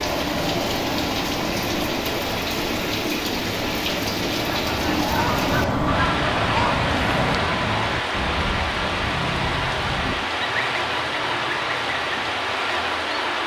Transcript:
(no speech)